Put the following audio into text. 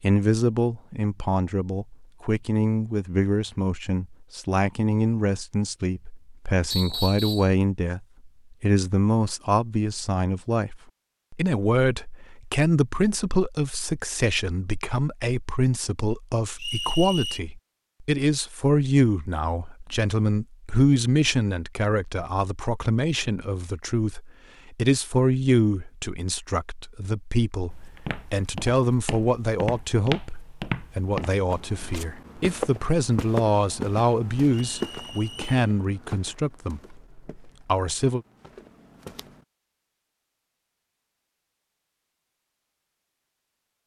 invisible, imponderable, quickening with vigorous motion, slackening in rest and sleep, passing quite away in death. It is the most obvious sign of life. In a word, can the principle of succession become a principle of equality? It is for you now, gentlemen, whose mission and character are the proclamation of the truth. It is for you to instruct the people and to tell them for what they ought to hope and what they ought to fear. If the present laws allow abuse, we can reconstruct them. Our civil